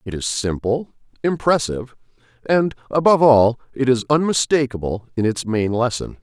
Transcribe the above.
It is simple, impressive, and, above all, it is unmistakable in its main lesson.